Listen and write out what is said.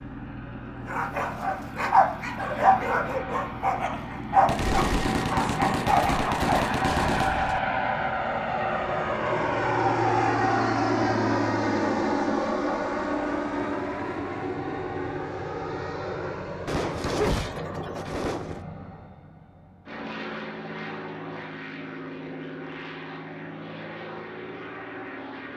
(no speech)